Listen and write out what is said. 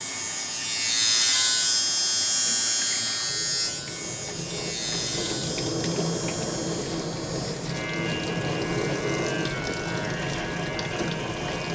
(no speech)